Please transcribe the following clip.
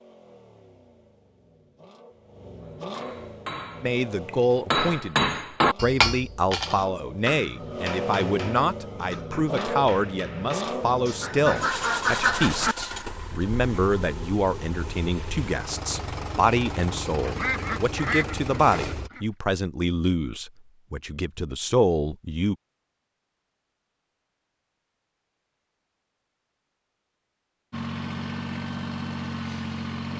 May the goal appointed me. Bravely I'll follow, nay, and if I would not, I'd prove a coward, yet must follow still. At feasts, remember that you are entertaining two guests, body and soul. What you give to the body, you presently lose. What you give to the soul, you